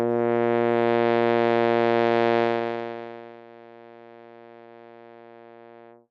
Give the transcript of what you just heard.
(no speech)